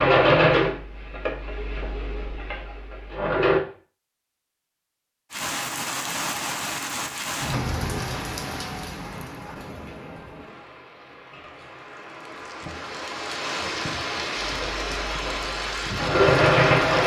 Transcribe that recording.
(no speech)